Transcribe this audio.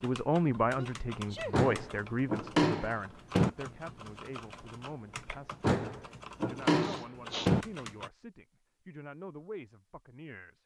It was only by undertaking to voice their grievance to the Baron that their captain was able for the moment to pacify them. You do not know on what volcano you are sitting. You do not know the ways of buccaneers.